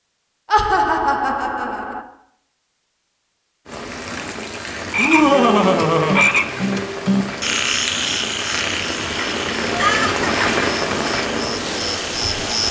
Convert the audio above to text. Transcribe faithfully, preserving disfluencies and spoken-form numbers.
(no speech)